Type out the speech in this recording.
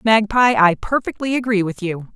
Magpie, I perfectly agree with you.